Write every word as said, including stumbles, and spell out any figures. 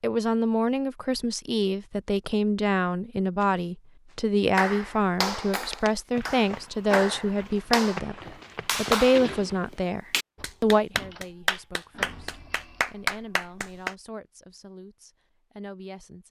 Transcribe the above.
It was on the morning of Christmas Eve that they came down in a body to the Abbey farm to express their thanks to those who had befriended them. But the bailiff was not there, the white-haired lady who spoke first, and Annabel made all sorts of salutes and obeisances.